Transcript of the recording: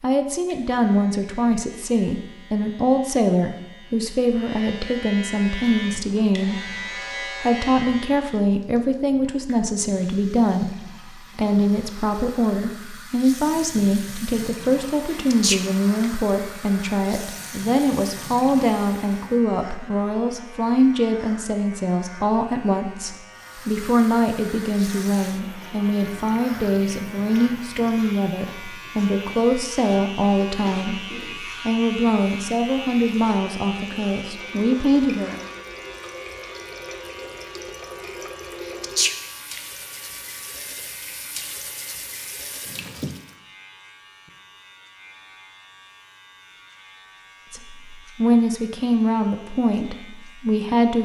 I had seen it done once or twice at sea, and an old sailor, whose favor I had taken some pains to gain, had taught me carefully everything which was necessary to be done, and in its proper order, and advised me to take the first opportunity when we were in port and try it. Then it was haul down and clew up, royals, flying jib and setting sails all at once. Before night it began to rain, and we had 5 days of rainy, stormy weather, under close sail all the time, and were blown several hundred miles off the coast. We painted her. When, as we came round the point, we had to